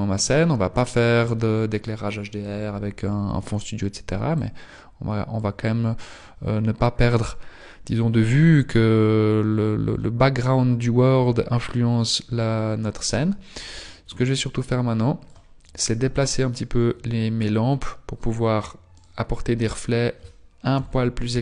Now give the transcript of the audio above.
ma scène, on va pas faire d'éclairage HDR avec un fond studio, etc. Mais on va quand même ne pas perdre, disons, de vue que le background du world influence notre scène. Ce que je vais surtout faire maintenant, c'est déplacer un petit peu mes lampes pour pouvoir apporter des reflets un poil plus